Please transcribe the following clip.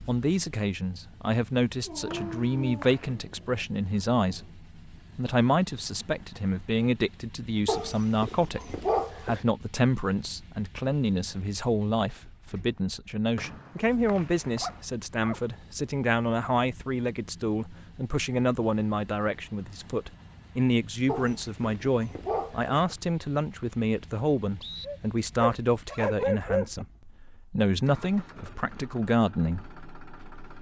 On these occasions I have noticed such a dreamy, vacant expression in his eyes, that I might have suspected him of being addicted to the use of some narcotic, had not the temperance and cleanliness of his whole life forbidden such a notion. "I came here on business," said Stamford, sitting down on a high three-legged stool and pushing another one in my direction with his foot. In the exuberance of my joy, I asked him to lunch with me at the Holborn, and we started off together in a hansom. Knows nothing of practical gardening.